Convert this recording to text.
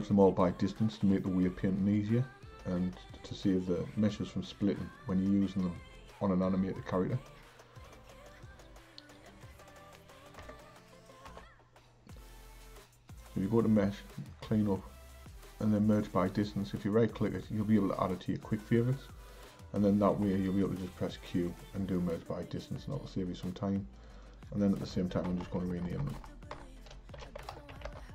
some oil by distance to make the weight painting easier and to save the meshes from splitting when you're using them on an animated character. If you go to mesh, clean up, and then merge by distance, if you right click it, you'll be able to add it to your quick favourites, and then that way you'll be able to just press Q and do merge by distance, and that'll save you some time. And then at the same time I'm just going to rename them.